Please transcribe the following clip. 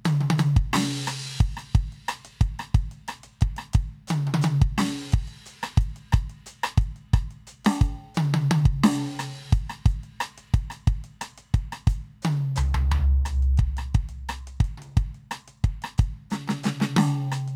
(no speech)